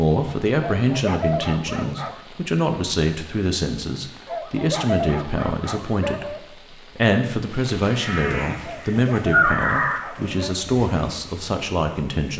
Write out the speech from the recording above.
or for the apprehension of intentions which are not received through the senses, the estimative power is appointed, and for the preservation thereof, the memorative power, which is a storehouse of such like intentions.